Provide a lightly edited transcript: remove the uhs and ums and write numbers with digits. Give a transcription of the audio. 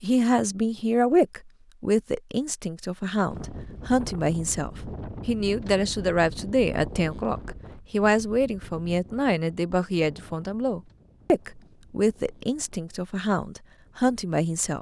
He has been here a week, with the instinct of a hound, hunting by himself. He knew that I should arrive today at 10 o'clock. He was waiting for me at 9 at the Barrière de Fontainebleau. With the instinct of a hound, hunting by himself.